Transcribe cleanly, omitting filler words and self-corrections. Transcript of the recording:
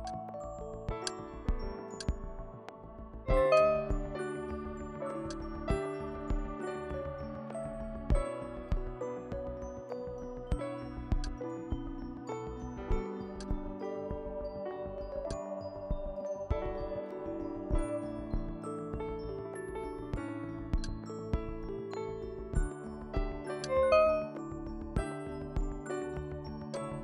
(no speech)